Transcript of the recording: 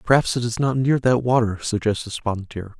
Perhaps it is not near that water, suggests the volunteer.